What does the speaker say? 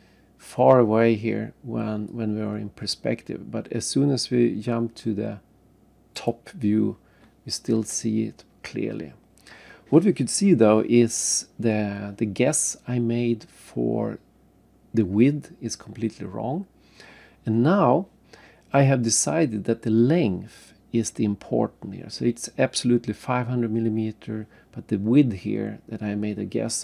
far away here when we are in perspective, but as soon as we jump to the top view, we still see it clearly. What we could see though is the guess I made for the width is completely wrong. And now I have decided that the length is the important here. So it's absolutely 500 millimeter, but the width here that I made a guess